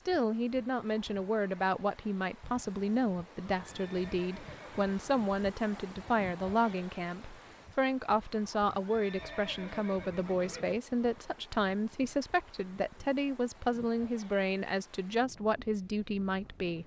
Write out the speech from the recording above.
Still he did not mention a word about what he might possibly know of the dastardly deed when some one attempted to fire the logging camp. Frank often saw a worried expression come over the boy's face, and at such times he suspected that Teddy was puzzling his brain as to just what his duty might be.